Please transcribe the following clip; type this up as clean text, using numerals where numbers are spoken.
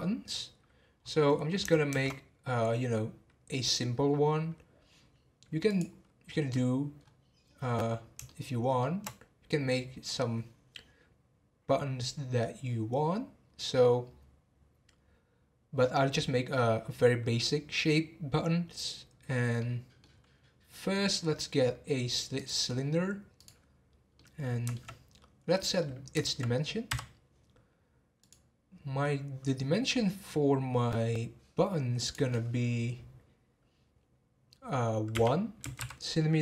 buttons. So I'm just gonna make you know, a simple one. You can do if you want, you can make some buttons that you want. So, but I'll just make a very basic shape buttons. And first, let's get a cylinder, and let's set its dimension. The dimension for my button is gonna be 1 centimeter.